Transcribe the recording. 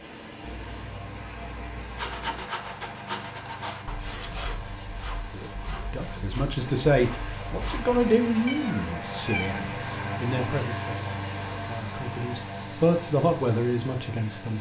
Duck, as much as to say, what's it gonna do you, silly ants? In their present state, they are confident, but the hot weather is much against them.